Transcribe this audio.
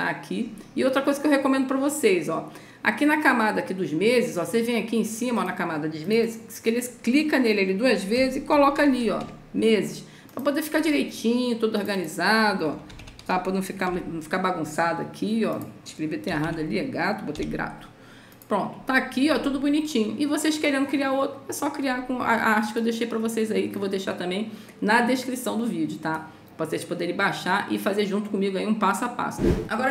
aqui. E outra coisa que eu recomendo para vocês, ó, aqui na camada aqui dos meses, ó, você vem aqui em cima, ó, na camada dos meses, que eles clica nele ali 2 vezes e coloca ali, ó, meses, para poder ficar direitinho, tudo organizado, ó, tá, para não ficar bagunçado aqui, ó, escrevi até errado ali, é gato, botei grato. Pronto, tá aqui, ó, tudo bonitinho. E vocês querendo criar outro, é só criar com a arte que eu deixei para vocês aí, que eu vou deixar também na descrição do vídeo, tá? Para vocês poderem baixar e fazer junto comigo aí um passo a passo. Agora